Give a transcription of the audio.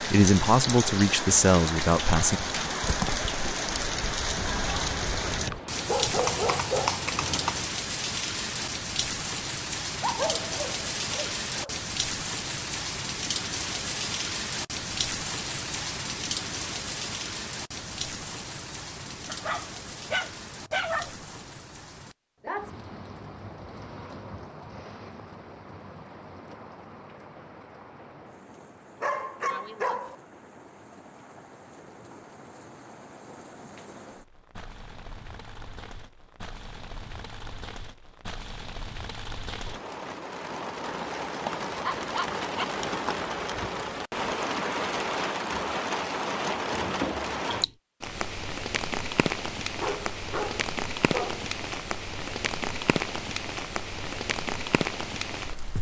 It is impossible to reach the cells without passing.